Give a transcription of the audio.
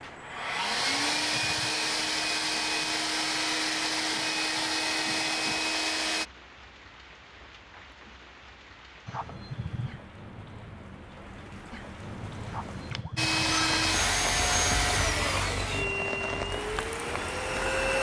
(no speech)